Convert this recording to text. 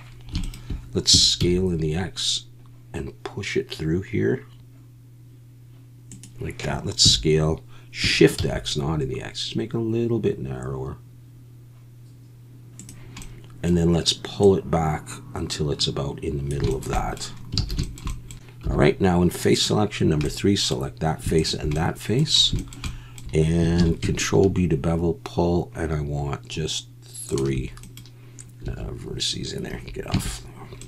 Let's scale in the X and push it through here. Like that. Let's scale Shift X, not in the X. Just make it a little bit narrower. And then let's pull it back until it's about in the middle of that. All right, now in face selection, number 3, select that face and that face. And Control B to bevel, pull, and I want just 3 vertices in there. Get off.